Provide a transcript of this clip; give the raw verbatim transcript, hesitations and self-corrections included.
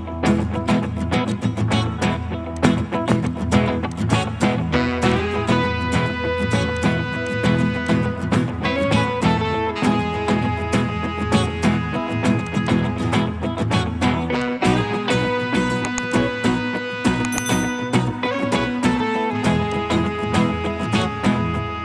(no speech)